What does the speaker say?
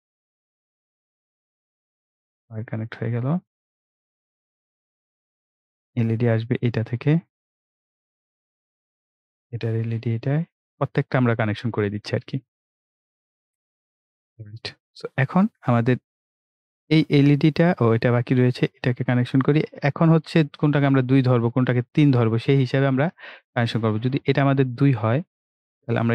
Connect হয়ে গেল। LED আসবে এটা থেকে। এটার এলইডি এটায়। প্রত্যেকটা আমরা কানেকশন করে দিচ্ছি আরকি। রাইট। সো এখন আমাদের এই এলইডিটা এটা বাকি রয়েছে। এটাকে কানেকশন করি। এখন হচ্ছে কোনটাকে আমরা 2 ধরবো, কোনটাকে 3 ধরবো সেই হিসাবে আমরা কানেকশন করব। যদি এটা আমাদের 2 হয় তাহলে আমরা